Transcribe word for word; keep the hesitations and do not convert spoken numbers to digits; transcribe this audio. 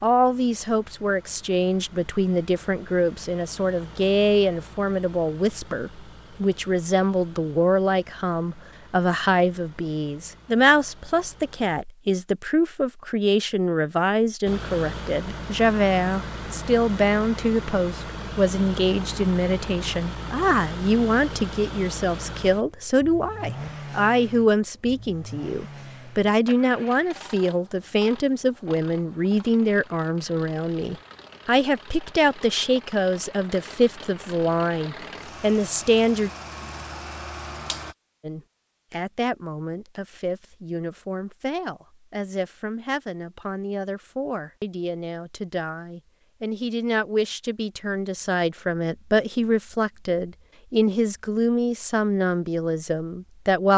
all these hopes were exchanged between the different groups in a sort of gay and formidable whisper, which resembled the warlike hum of a hive of bees. The mouse plus the cat is the proof of creation revised and corrected. Javert, still bound to the post, was engaged in meditation. Ah, you want to get yourselves killed? So do I. I who am speaking to you. But I do not want to feel the phantoms of women wreathing their arms around me. I have picked out the shakos of the fifth of the line, and the standard. At that moment, a fifth uniform fell, as if from heaven upon the other four. Idea now to die, and he did not wish to be turned aside from it, but he reflected, in his gloomy somnambulism, that while